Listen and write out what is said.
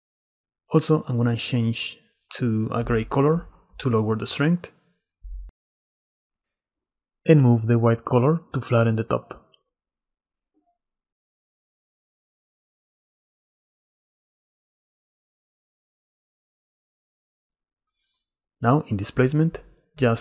Also, I'm gonna change to a gray color to lower the strength and move the white color to flatten the top. Now in this placement, just